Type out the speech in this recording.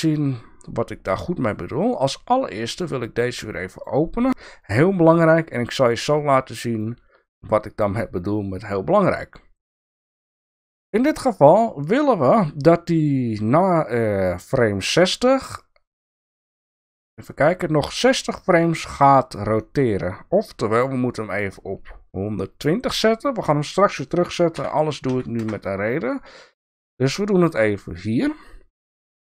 zien wat ik daar goed mee bedoel. Als allereerste wil ik deze weer even openen. Heel belangrijk. En ik zal je zo laten zien wat ik dan bedoel met heel belangrijk. In dit geval willen we dat die na frame 60, even kijken, nog 60 frames gaat roteren. Oftewel, we moeten hem even op 120 zetten. We gaan hem straks weer terugzetten. Alles doe ik nu met een reden. Dus we doen het even hier.